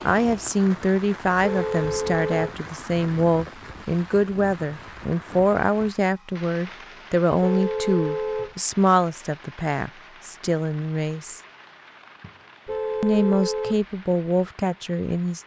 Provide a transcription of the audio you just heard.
I have seen 35 of them start after the same wolf in good weather, and 4 hours afterward there were only 2, the smallest of the pack, still in the race. A most capable wolf catcher in his